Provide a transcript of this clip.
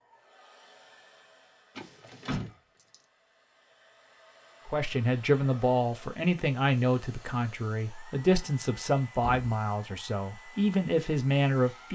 Question had driven the ball, for anything I know to the contrary, a distance of some 5 miles or so, even if his manner of